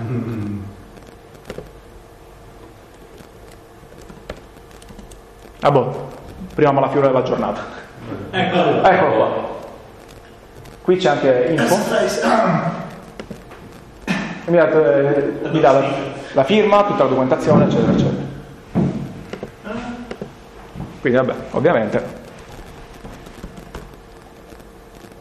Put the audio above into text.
Prima malafiore della giornata. Eccolo qua. Qui c'è anche info. Mi dà la firma, tutta la documentazione, eccetera, eccetera. Quindi ovviamente